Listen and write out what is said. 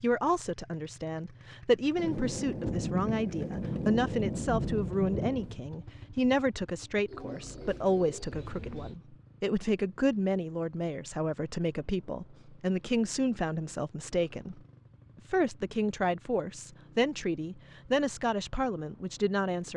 You are also to understand that even in pursuit of this wrong idea, enough in itself to have ruined any king, he never took a straight course, but always took a crooked one. It would take a good many Lord Mayors, however, to make a people, and the king soon found himself mistaken. First the king tried force, then treaty, then a Scottish parliament which did not answer